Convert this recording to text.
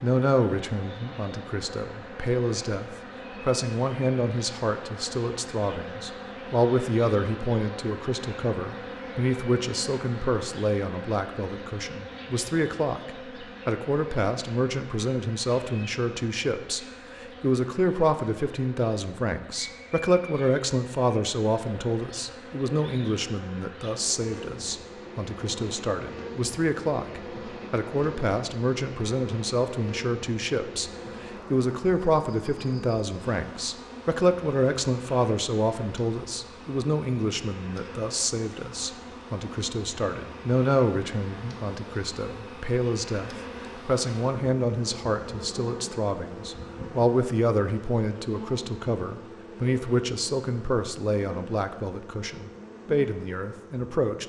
"No, no," returned Monte Cristo, pale as death, pressing one hand on his heart to still its throbbings, while with the other he pointed to a crystal cover, beneath which a silken purse lay on a black velvet cushion. It was 3 o'clock. At 1:15, a merchant presented himself to insure 2 ships. It was a clear profit of 15,000 francs. Recollect what our excellent father so often told us. It was no Englishman that thus saved us. Monte Cristo started. It was 3 o'clock. At 1:15, a merchant presented himself to insure 2 ships. It was a clear profit of 15,000 francs. Recollect what our excellent father so often told us. It was no Englishman that thus saved us. Monte Cristo started. "No, no," returned Monte Cristo, pale as death, pressing one hand on his heart to still its throbbings, while with the other he pointed to a crystal cover, beneath which a silken purse lay on a black velvet cushion. Bade in the earth, and approached,